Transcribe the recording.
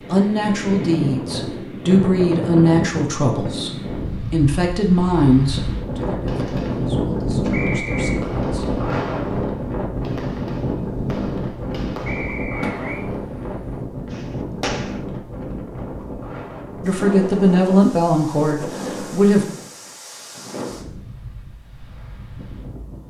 Unnatural deeds do breed unnatural troubles. Infected minds will discharge their secrets. To forget the benevolent Valancourt would have